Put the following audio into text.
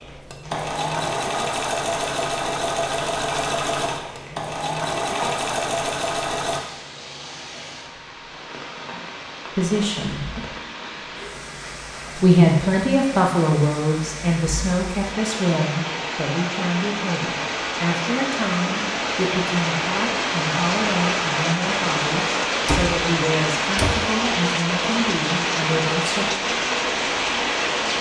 Position. We had plenty of buffalo robes, and the snow kept us warm, but we found it heavy. After a time, it became hot and hollow out around our bodies, so that we were as comfortable as one can be under most of